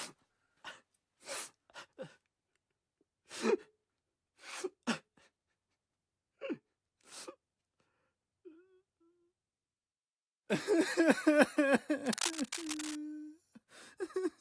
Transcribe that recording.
(no speech)